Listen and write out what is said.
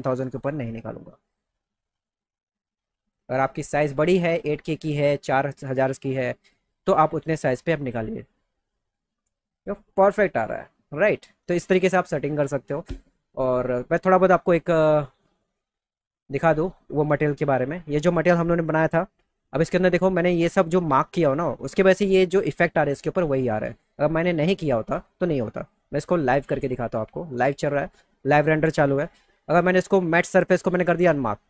1000 के ऊपर नहीं निकालूंगा। अगर आपकी साइज़ बड़ी है, 8K की है, 4000 की है, तो आप उतने साइज़ पे आप निकालिए, परफेक्ट आ रहा है, राइट। तो इस तरीके से आप सेटिंग कर सकते हो। और मैं थोड़ा बहुत आपको एक दिखा दूँ वो मटेरियल के बारे में। ये जो मटेरियल हम लोगों ने बनाया था, अब इसके अंदर देखो मैंने ये सब जो मार्क किया हो ना, उसके वजह से ये जो इफेक्ट आ रहा है इसके ऊपर वही आ रहा है। अगर मैंने नहीं किया होता तो नहीं होता। मैं इसको लाइव करके दिखाता हूँ आपको। लाइव चल रहा है, लाइव रेंडर चालू है। अगर मैंने इसको मैट सरफेस को मैंने कर दिया अनमार्क,